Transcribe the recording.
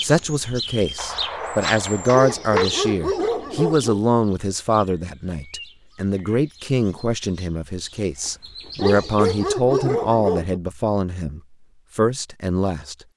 Such was her case, but as regards Ardashir, he was alone with his father that night, and the great king questioned him of his case, whereupon he told him all that had befallen him, first and last,